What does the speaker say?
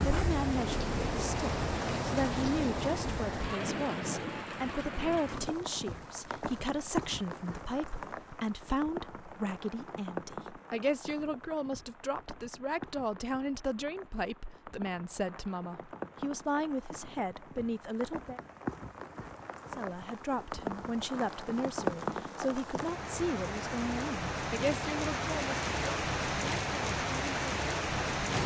Then the man measured with the stick, so that he knew just where the place was, and with a pair of tin shears, he cut a section from the pipe and found Raggedy Andy. I guess your little girl must have dropped this rag doll down into the drain pipe, the man said to Mama. He was lying with his head beneath a little bed. Stella had dropped him when she left the nursery, so he could not see what was going on. I guess your little girl must have dropped